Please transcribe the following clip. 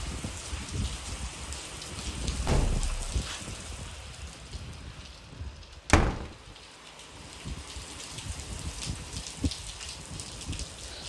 (no speech)